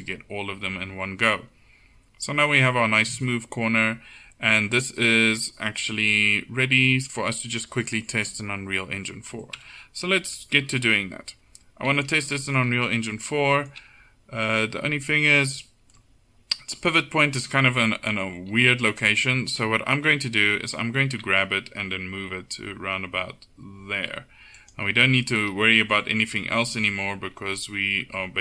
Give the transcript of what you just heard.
to get all of them in one go. So now we have our nice smooth corner, and this is actually ready for us to just quickly test in Unreal Engine 4. So let's get to doing that. I want to test this in Unreal Engine 4. The only thing is, its pivot point is kind of in a weird location. So what I'm going to do is I'm going to grab it and then move it to around about there. And we don't need to worry about anything else anymore because we are